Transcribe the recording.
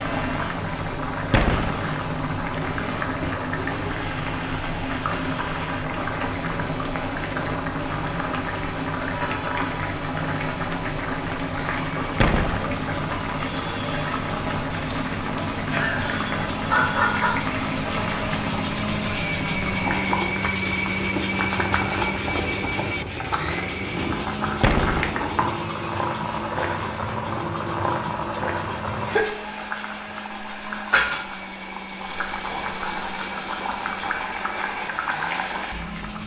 (no speech)